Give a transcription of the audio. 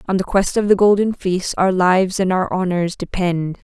On the quest of the golden fleece, our lives and our honors depend.